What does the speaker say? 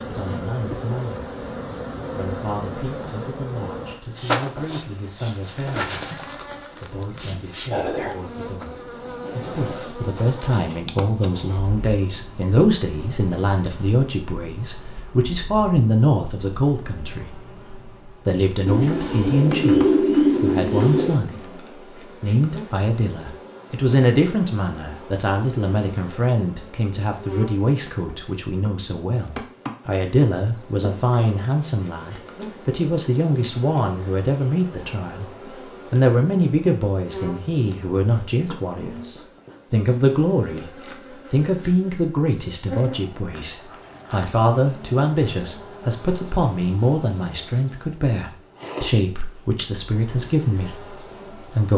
Stunning ran for more. When Father peeped into the lodge to see how bravely his son was bearing it, the boy turned his head toward the door. It spoke for the first time in all those long days. In those days, in the land of the Ojibways, which is far in the north of the cold country, there lived an old Indian chief who had one son named Iadilla. It was in a different manner that our little American friend came to have the ruddy waistcoat which we know so well. Iadilla was a fine, handsome lad, but he was the youngest one who had ever made the trial, and there were many bigger boys than he who were not yet warriors. Think of the glory! Think of being the greatest of Ojibways! My father, too ambitious, has put upon me more than my strength could bear, the shape which the Spirit has given me, and go